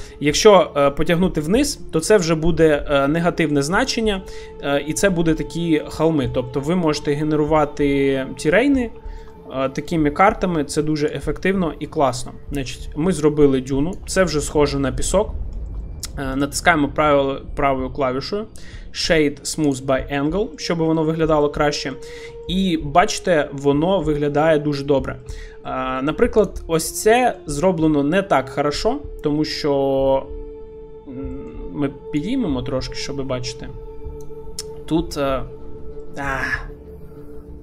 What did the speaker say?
Якщо потягнути вниз, то це вже буде негативне значення, і це буде такі холми. Тобто ви можете генерувати терейни такими картами, це дуже ефективно і класно. Значить, ми зробили дюну, це вже схоже на пісок. Натискаємо правою клавішою Shade Smooth by Angle, щоб воно виглядало краще. І бачите, воно виглядає дуже добре. Наприклад, ось це зроблено не так хорошо, тому що ми підіймемо трошки, щоб бачити. Тут